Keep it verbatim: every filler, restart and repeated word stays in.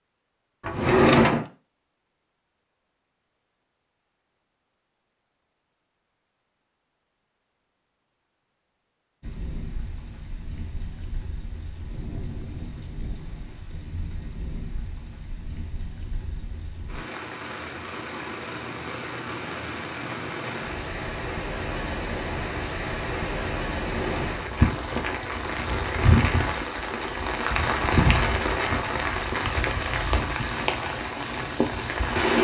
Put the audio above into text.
(no speech)